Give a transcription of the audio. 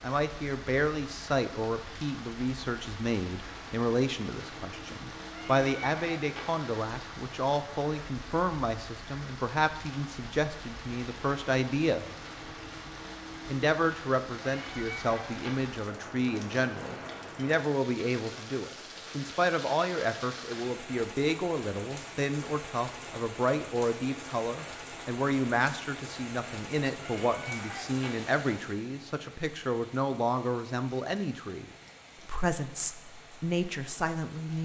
I might here barely cite or repeat the researches made in relation to this question by the Abbé de Condillac, which all fully confirm my system, and perhaps even suggested to me the first idea. Endeavor to represent to yourself the image of a tree in general. You never will be able to do it. In spite of all your efforts, it will appear big or little, thin or tough, of a bright or a deep color, and were you master to see nothing in it but what can be seen in every tree, such a picture would no longer resemble any tree. Presence. Nature silently